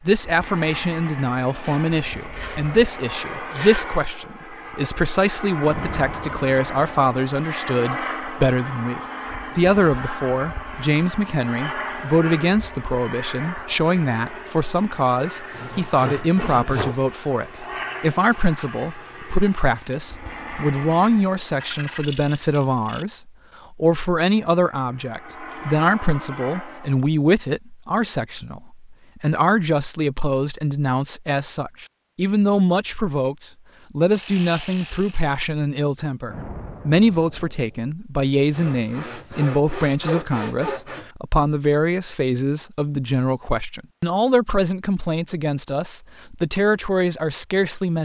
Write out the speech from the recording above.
This affirmation and denial form an issue, and this issue, this question, is precisely what the text declares our fathers understood better than we. The other of the four, James McHenry, voted against the prohibition, showing that, for some cause, he thought it improper to vote for it. If our principle, put in practice, would wrong your section for the benefit of ours, or for any other object, then our principle, and we with it, are sectional, and are justly opposed and denounced as such. Even though much provoked, let us do nothing through passion and ill temper. Many votes were taken, by yeas and nays, in both branches of Congress, upon the various phases of the general question. In all their present complaints against us, the territories are scarcely mentioned.